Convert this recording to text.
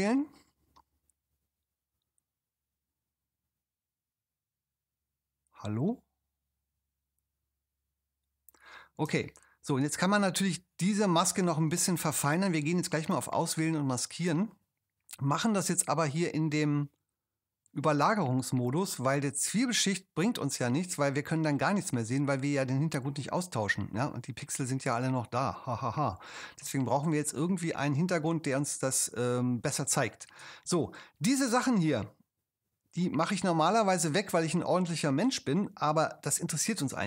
Bien. Hallo? Okay, so und jetzt kann man natürlich diese Maske noch ein bisschen verfeinern. Wir gehen jetzt gleich mal auf Auswählen und Maskieren. Machen das jetzt aber hier in dem Überlagerungsmodus, weil die Zwiebelschicht bringt uns ja nichts, weil wir können dann gar nichts mehr sehen, weil wir ja den Hintergrund nicht austauschen. Ja? Und die Pixel sind ja alle noch da. Hahaha. Deswegen brauchen wir jetzt irgendwie einen Hintergrund, der uns das besser zeigt. So, diese Sachen hier, die mache ich normalerweise weg, weil ich ein ordentlicher Mensch bin, aber das interessiert uns eigentlich.